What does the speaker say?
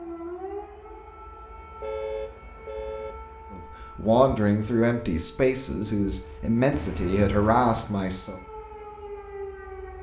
wandering through empty spaces whose immensity had harassed my soul.